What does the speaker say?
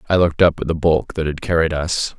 I looked up at the bulk that had carried us.